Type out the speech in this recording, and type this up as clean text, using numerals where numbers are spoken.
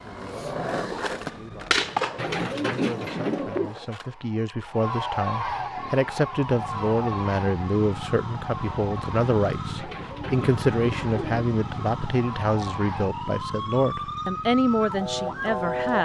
Some 50 years before this time, had accepted of the lord of the manor in lieu of certain copyholds and other rights, in consideration of having the dilapidated houses rebuilt by said lord. Any more than she ever had.